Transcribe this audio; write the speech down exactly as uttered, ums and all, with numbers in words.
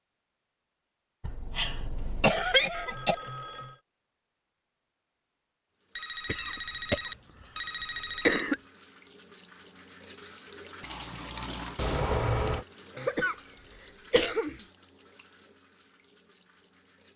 (no speech)